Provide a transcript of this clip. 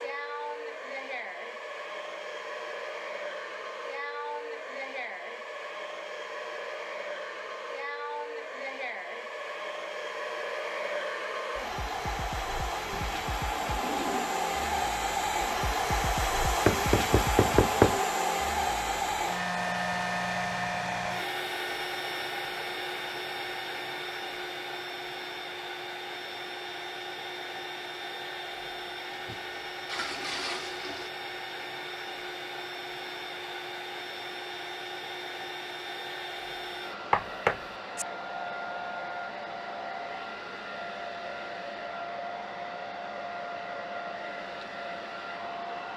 Down the hair. Down the hair. Down the hair.